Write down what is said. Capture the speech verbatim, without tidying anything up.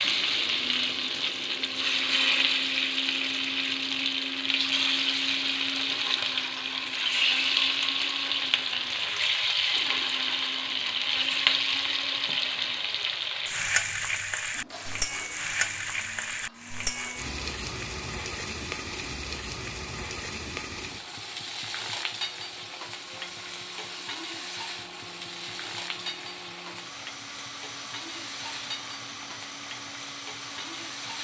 (no speech)